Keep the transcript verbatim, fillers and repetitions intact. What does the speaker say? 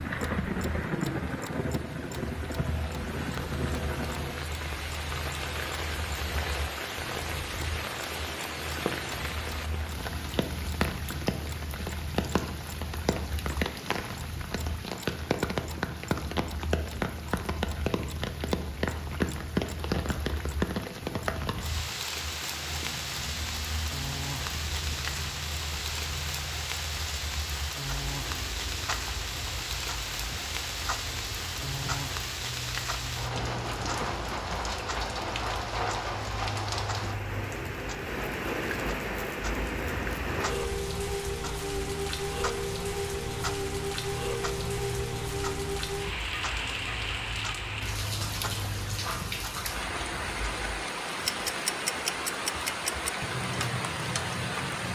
(no speech)